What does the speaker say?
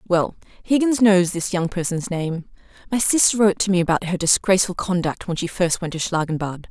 Well, Higgins knows this young person's name. My sis wrote to me about her disgraceful conduct when she first went to Schlangenbad.